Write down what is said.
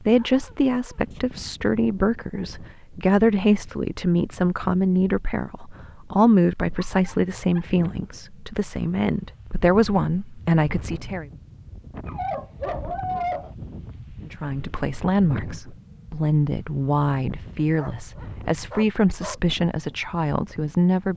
They had just the aspect of sturdy burghers, gathered hastily to meet some common need or peril, all moved by precisely the same feelings, to the same end. But there was one, and I could see Terry trying to place landmarks. Splendid, wide, fearless, as free from suspicion as a child who has never